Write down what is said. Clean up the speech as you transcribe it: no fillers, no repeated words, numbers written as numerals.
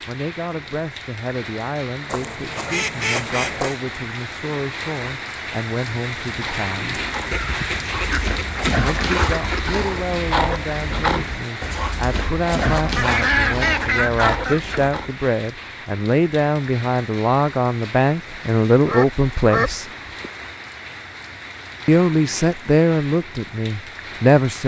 When they got abreast the head of the island, they put sheep and then dropped over to the Mysore shore and went home to the town. When she got pretty well along down Thames, I put out my pipe and went to where I fished out the bread, and lay down behind a log on the bank in a little open place. He only sat there and looked at me, never said